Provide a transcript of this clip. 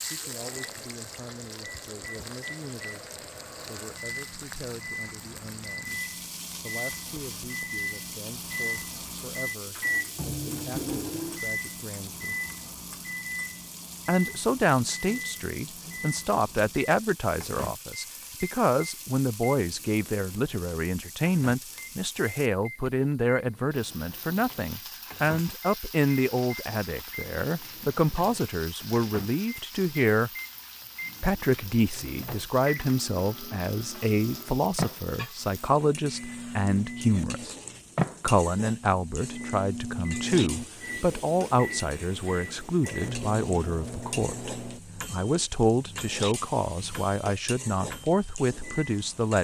We can always be in harmony with the rhythm of the universe, so we're ever prepared to enter the unknown. The last key of DQ will stand forth forever as the absolute tragic grandeur. And so down State Street and stopped at the advertiser office, because when the boys gave their literary entertainment, Mr. Hale put in their advertisement for nothing. And up in the old attic there, the compositors were relieved to hear Patrick Deasy described himself as a philosopher, psychologist, and humorist. Cullen and Albert tried to come too, but all outsiders were excluded by order of the court. I was told to show cause why I should not forthwith produce the letter.